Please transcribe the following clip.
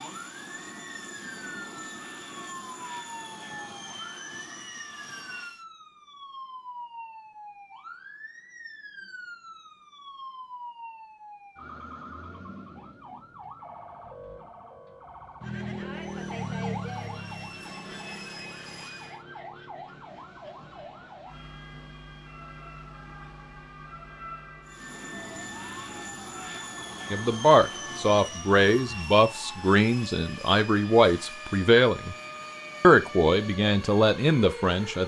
Of the bark, soft grays, buffs, greens, and ivory whites prevailing. Iroquois began to let in the French at